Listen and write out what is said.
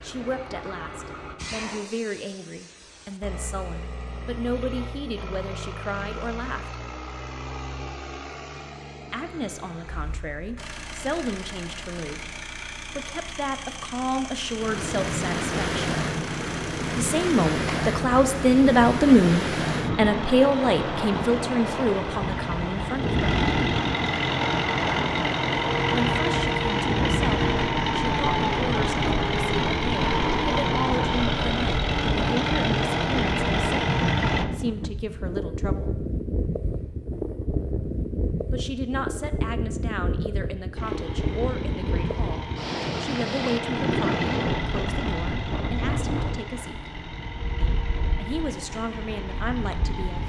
She wept at last, then grew very angry, and then sullen, but nobody heeded whether she cried or laughed. Agnes, on the contrary, seldom changed her mood, but kept that of calm, assured self-satisfaction. The same moment, the clouds thinned about the moon, and a pale light came filtering through upon the common in front of her. When first she came to herself, she thought the horrors of the preceding day had been all a dream of the night, and the behavior and disappearance of the second seemed to give her little trouble. But she did not set Agnes down either in the cottage or in the great hall. She led the way to her closet, closed the door, and asked him to take a seat. And he was a stronger man than I'm like to be, I